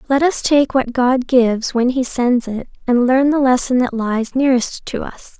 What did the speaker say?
Let us take what God gives when He sends it and learn the lesson that lies nearest to us.